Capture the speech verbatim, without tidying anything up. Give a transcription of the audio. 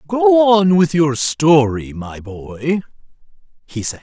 "Go on with your story, my boy," he said.